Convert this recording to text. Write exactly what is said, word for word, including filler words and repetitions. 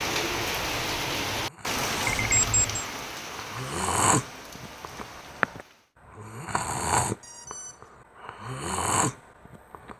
(no speech)